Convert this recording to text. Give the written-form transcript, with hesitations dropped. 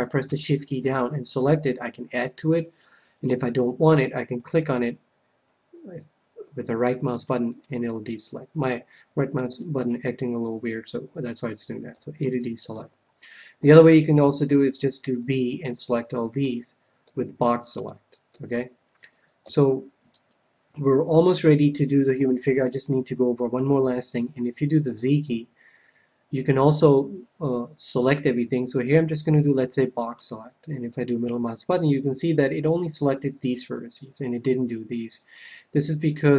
I press the Shift key down and select it, I can add to it, and if I don't want it, I can click on it with the right mouse button and it'll deselect. My right mouse button acting a little weird, so that's why it's doing that. So A to deselect. The other way you can also do is just do V and select all these with box select. Okay, so we're almost ready to do the human figure. I just need to go over one more last thing, and if you do the Z key, you can also select everything. So here I'm just going to do, let's say, box select, and if I do middle mouse button, you can see that it only selected these vertices and it didn't do these. This is because